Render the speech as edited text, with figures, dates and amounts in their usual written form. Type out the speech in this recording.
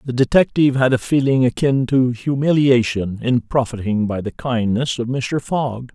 The detective had a feeling akin to humiliation in profiting by the kindness of Mr. Fogg.